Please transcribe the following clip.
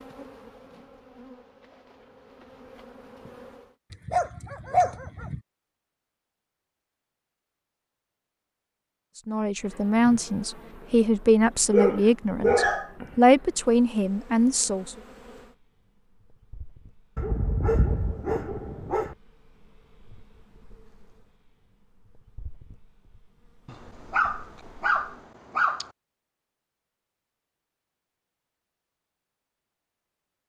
Knowledge of the mountains he had been absolutely ignorant, lay between him and the source.